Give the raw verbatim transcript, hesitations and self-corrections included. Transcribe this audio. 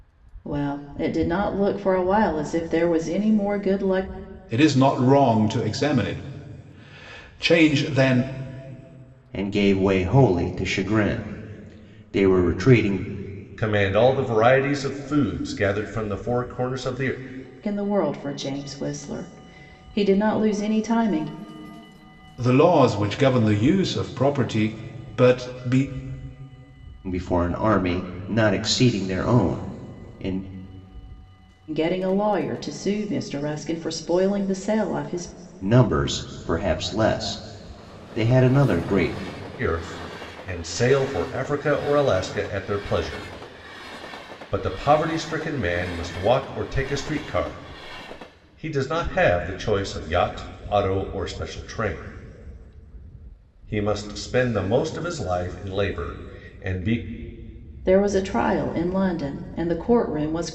Well, it did not look for a while as if there was any more good luck. It is not wrong to examine it. Change, then, and gave way wholly to chagrin. They were retreating. Command all the varieties of foods gathered from the four corners of the earth in the world for James Whistler. He did not lose any time in the laws which govern the use of property, but be before an army not exceeding their own, in getting a lawyer to sue Mister Ruskin for spoiling the sale of his numbers, perhaps less. They had another great earth and sail for Africa or Alaska at their pleasure. But the poverty-stricken man must walk or take a streetcar. He does not have the choice of yacht, auto, or special train. He must spend the most of his life in labor and be. There was a trial in London, and the courtroom was